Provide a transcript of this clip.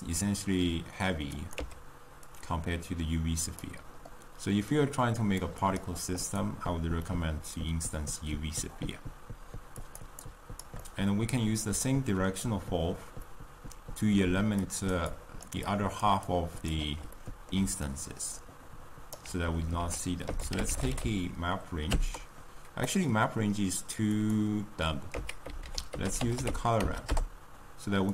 essentially heavy compared to the UV sphere. So if you're trying to make a particle system, I would recommend to instance UV sphere. And we can use the same directional force to eliminate the other half of the instances so that we do not see them. So let's take a map range. Actually, map range is too dumb. Let's use the color ramp so that we